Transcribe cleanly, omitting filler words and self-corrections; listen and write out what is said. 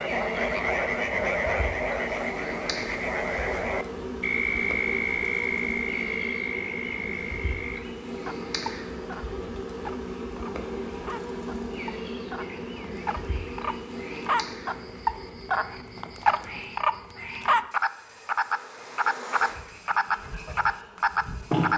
(no speech)